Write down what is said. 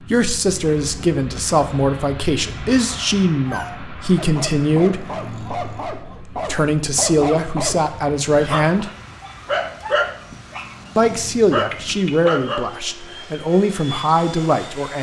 Your sister is given to self-mortification, is she not? He continued, turning to Celia, who sat at his right hand. Like Celia, she rarely blushed, and only from high delight or anger.